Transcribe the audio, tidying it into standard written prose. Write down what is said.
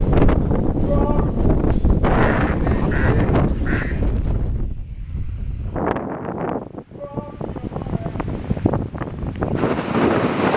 (no speech)